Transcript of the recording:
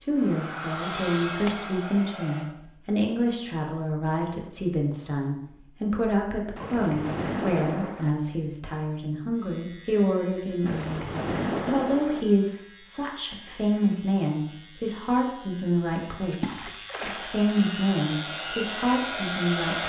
2 years ago, during the first week in June, an English traveller arrived at Siebenstein, and put up at the Krone, where, as he was tired and hungry, he ordered an early supper. But although he is such a famous man, his heart is in the right place.